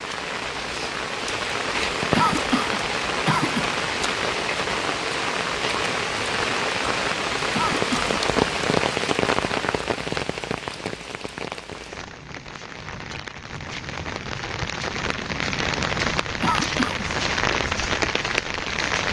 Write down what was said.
(no speech)